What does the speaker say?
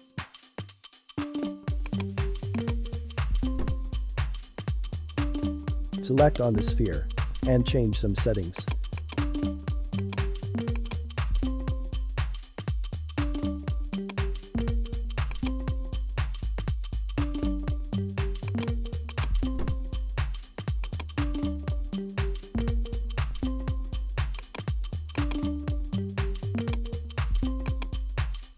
Select on the sphere and change some settings.